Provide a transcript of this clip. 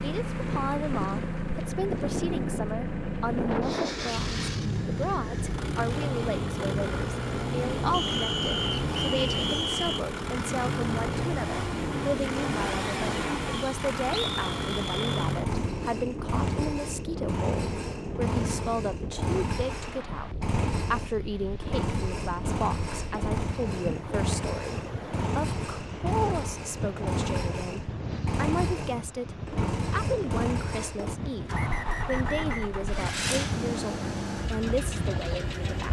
Needed for Pawn and Maw, explain the preceding summer on the Norfolk Broads. The Broads are really lakes or rivers, nearly all connected, so they had taken a sailboat and sailed from one to another, living meanwhile on the lake. It was the day after the bunny rabbit had been caught in a mosquito hole, where he swelled up too big to get out, after eating cake from the glass box, as I told you in the first story. Of course, spoke Nurse Jane again. I might have guessed it. Happened one Christmas Eve, when Davy was about 8 years old, and this is the way it came about.